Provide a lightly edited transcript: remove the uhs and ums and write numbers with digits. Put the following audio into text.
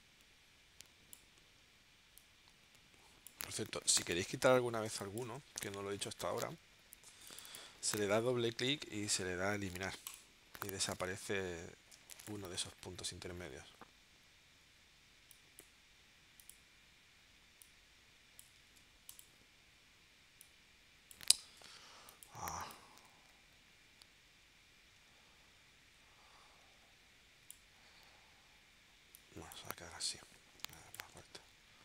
Por cierto, si queréis quitar alguna vez alguno, que no lo he dicho hasta ahora, se le da doble clic y se le da a eliminar. Y desaparece uno de esos puntos intermedios. Vamos a quedar así.